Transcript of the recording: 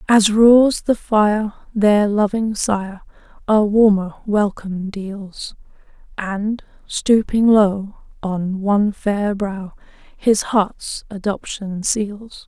As roars the fire, their loving sire a warmer welcome deals, and, stooping low on one fair brow, his heart's adoption seals.